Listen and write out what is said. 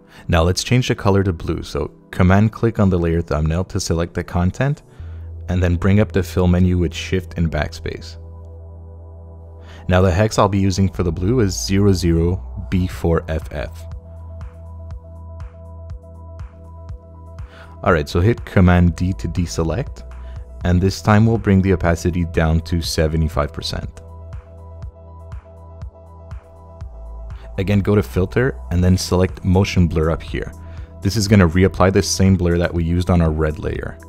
Now let's change the color to blue. So command click on the layer thumbnail to select the content, and then bring up the fill menu with Shift and backspace. Now the hex I'll be using for the blue is 00B4FF. Alright, so hit Command D to deselect, and this time we'll bring the opacity down to 75%. Again, go to Filter and then select Motion Blur up here. This is going to reapply the same blur that we used on our red layer.